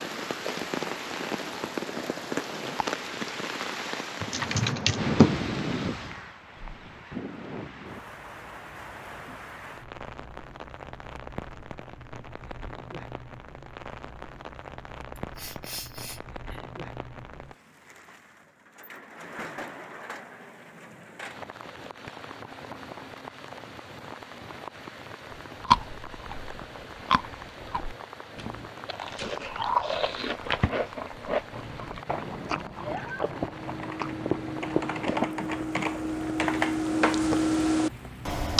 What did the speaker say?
(no speech)